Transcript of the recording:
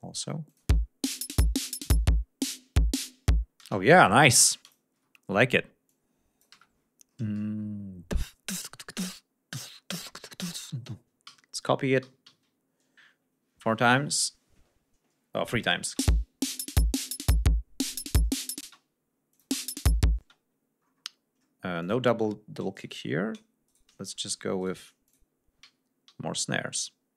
also. Oh yeah, nice. I like it. Let's copy it 4 times. Oh, 3 times. No double kick here. Let's just go with more snares.